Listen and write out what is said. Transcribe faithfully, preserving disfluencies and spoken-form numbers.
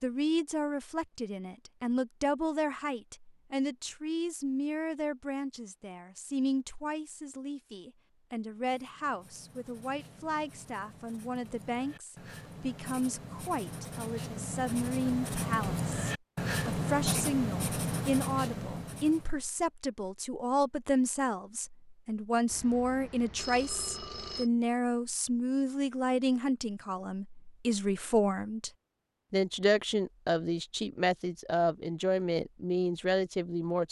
The reeds are reflected in it and look double their height, and the trees mirror their branches there, seeming twice as leafy, and a red house with a white flagstaff on one of the banks becomes quite a little submarine palace. A fresh signal, inaudible, imperceptible to all but themselves, and once more, in a trice, the narrow, smoothly gliding hunting column is reformed. The introduction of these cheap methods of enjoyment means relatively more